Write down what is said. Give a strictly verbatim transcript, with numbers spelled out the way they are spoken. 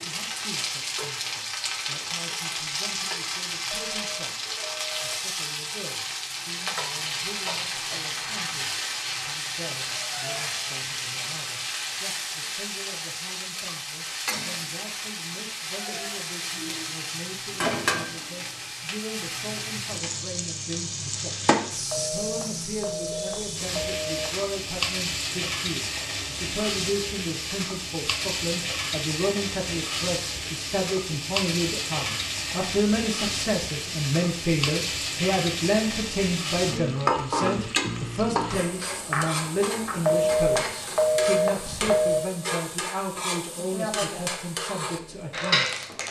During the solving of the brain of James the Second. The poem appears with every advantage with royal patronage to appear. The superb edition was printed for Scotland at the Roman Catholic Press established in Holyrood House. After many successes and many failures, he had at length attained by general consent the first place among living English poets. He did not seek to venture to outrage all his Protestant subjects at once.